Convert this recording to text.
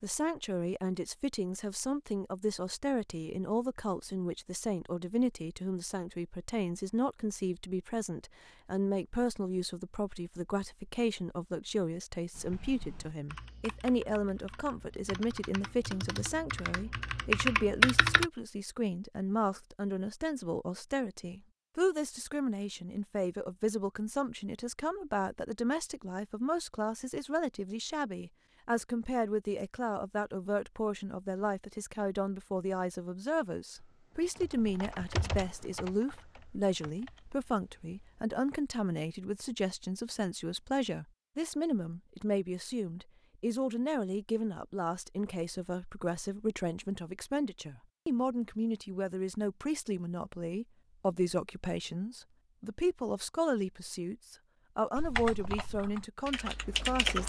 The sanctuary and its fittings have something of this austerity in all the cults in which the saint or divinity to whom the sanctuary pertains is not conceived to be present, and make personal use of the property for the gratification of luxurious tastes imputed to him. If any element of comfort is admitted in the fittings of the sanctuary, it should be at least scrupulously screened and masked under an ostensible austerity. Through this discrimination in favour of visible consumption, it has come about that the domestic life of most classes is relatively shabby, as compared with the éclat of that overt portion of their life that is carried on before the eyes of observers. Priestly demeanour at its best is aloof, leisurely, perfunctory, and uncontaminated with suggestions of sensuous pleasure. This minimum, it may be assumed, is ordinarily given up last in case of a progressive retrenchment of expenditure. In a modern community where there is no priestly monopoly of these occupations, the people of scholarly pursuits are unavoidably thrown into contact with classes